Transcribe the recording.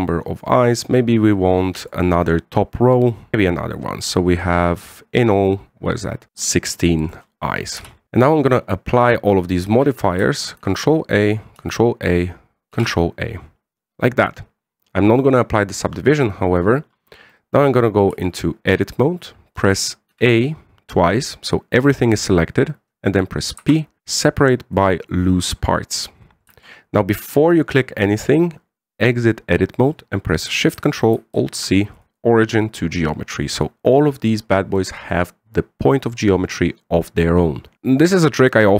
number of eyes. Maybe we want another top row, maybe another one. So we have in all, what is that? 16 eyes. And now I'm going to apply all of these modifiers, Control A, Control A, Control A, like that. I'm not going to apply the subdivision, however. Now I'm going to go into edit mode, press A twice, so everything is selected, and then press P, separate by loose parts. Now before you click anything, exit edit mode and press Shift Control Alt C, origin to geometry. So all of these bad boys have the point of geometry of their own. This is a trick I